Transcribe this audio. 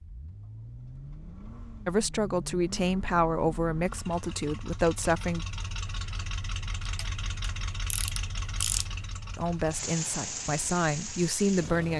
Ever struggled to retain power over a mixed multitude without suffering own best insight? My sign, you've seen the burning